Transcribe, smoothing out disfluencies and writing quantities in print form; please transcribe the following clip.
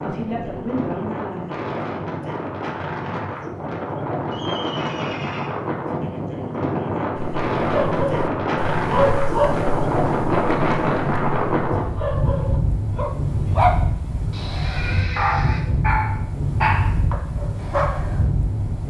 She left a window inside.